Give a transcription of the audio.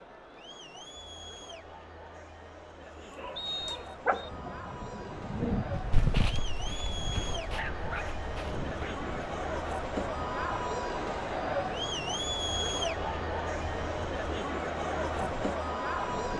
(no speech)